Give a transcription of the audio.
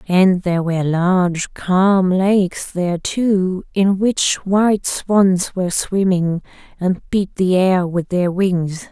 And there were large, calm lakes there too, in which white swans were swimming and beat the air with their wings.